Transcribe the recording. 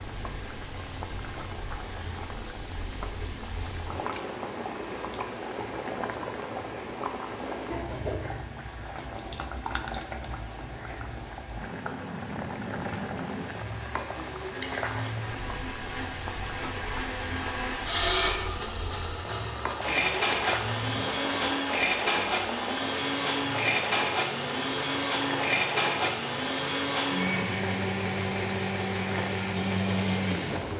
(no speech)